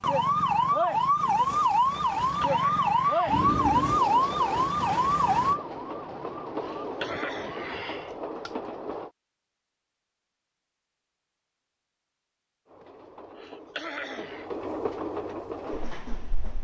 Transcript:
(no speech)